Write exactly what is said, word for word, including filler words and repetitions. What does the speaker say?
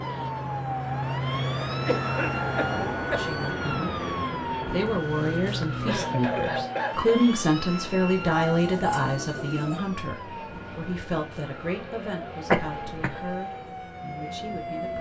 They were warriors and feast makers. Concluding sentence fairly dilated the eyes of the young hunter, for he felt that a great event was about to occur in which he would be the